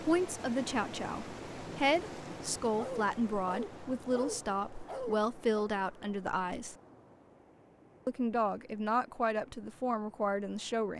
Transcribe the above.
Points of the Chow Chow. Head, skull flat and broad, with little stop, well filled out under the eyes. Looking dog, if not quite up to the form required in the show ring.